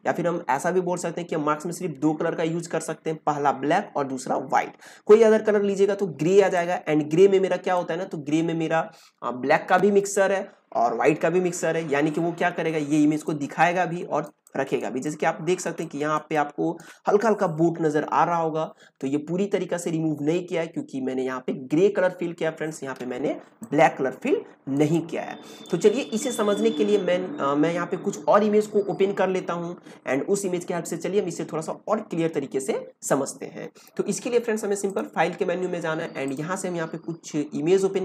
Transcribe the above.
या फिर हम ऐसा भी बोल सकते हैं कि मार्क्स में सिर्फ 2 कलर का यूज कर सकते हैं, पहला ब्लैक और दूसरा व्हाइट। कोई अदर कलर लीजिएगा तो ग्रे आ जाएगा, एंड ग्रे में मेरा क्या होता है ना, तो ग्रे में मेरा ब्लैक का भी मिक्सर है और व्हाइट का भी मिक्सर है, यानी कि वो क्या करेगा, ये इमेज को दिखाएगा भी और रखेगा भी। जैसे कि आप देख सकते हैं कि यहाँ पे आपको हल्का हल्का बोट नजर आ रहा होगा, तो ये पूरी तरीके से रिमूव नहीं किया है क्योंकि मैंने यहाँ पे ग्रे कलर फिल किया फ्रेंड्स, यहाँ पे मैंने ब्लैक कलर फिल नहीं किया है। तो चलिए इसे समझने के लिए मैं यहाँ पे कुछ और इमेज को ओपन कर लेता हूँ, एंड उस इमेज की हेल्प से चलिए हम इसे थोड़ा सा और क्लियर तरीके से समझते हैं। तो इसके लिए फ्रेंड्स हमें सिंपल फाइल के मेन्यू में जाना है, एंड यहाँ से हम यहाँ पे कुछ इमेज ओपन